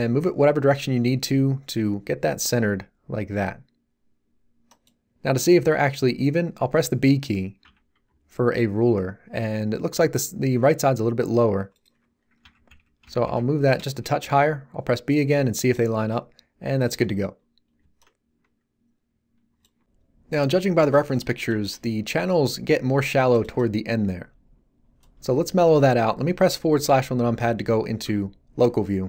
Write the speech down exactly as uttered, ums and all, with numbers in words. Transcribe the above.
and move it whatever direction you need to to get that centered like that. Now to see if they're actually even, I'll press the B key for a ruler, and it looks like this, the right side's a little bit lower. So I'll move that just a touch higher. I'll press B again and see if they line up, and that's good to go. Now, judging by the reference pictures, the channels get more shallow toward the end there. So let's mellow that out. Let me press forward slash on the numpad to go into local view.